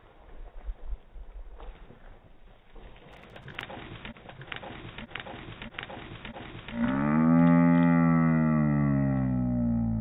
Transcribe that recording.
(no speech)